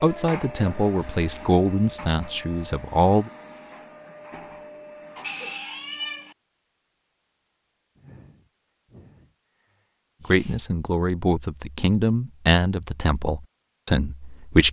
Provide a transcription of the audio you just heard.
Outside the temple were placed golden statues of all greatness and glory both of the kingdom and of the temple, which